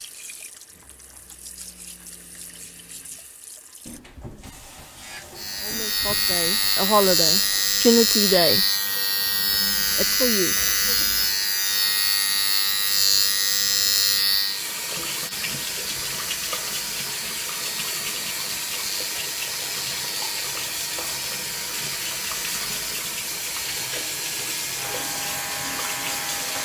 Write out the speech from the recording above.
Almost hot day, a holiday, Trinity Day. It's for you.